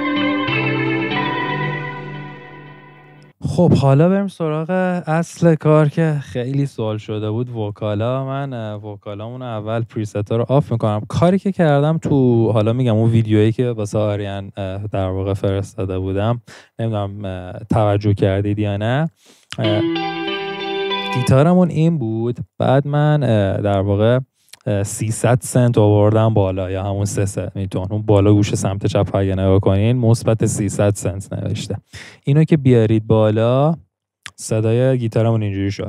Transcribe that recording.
خب حالا بریم سراغ اصل کار که خیلی سوال شده بود. وکالا. من وکالامون اول پریست رو آف میکنم. کاری که کردم تو حالا میگم اون ویدیویی که واسه آریان در واقع فرستاده بودم، نمیدونم توجه کردید یا نه، گیتارمون این بود. بعد من در واقع 300 سنت آوردم بالا، یا همون 3 میتون اون بالا گوشه سمت چپ اگه نگاه کنین مثبت 300 سنت نوشته. اینو که بیارید بالا صدای گیتارمون اینجوری شد.